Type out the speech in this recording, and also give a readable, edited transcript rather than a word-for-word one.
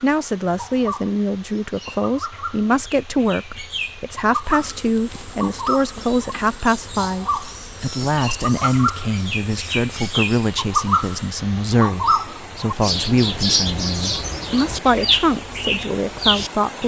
"Now," said Leslie as the meal drew to a close, "we must get to work. It's 2:30, and the stores close at 5:30. At last an end came to this dreadful gorilla chasing business in Missouri, so far as we were concerned anyway. "I must buy a trunk," said Julia Cloud thoughtfully.